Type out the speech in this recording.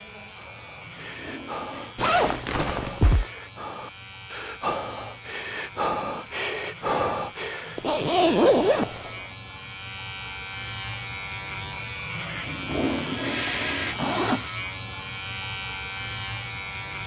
(no speech)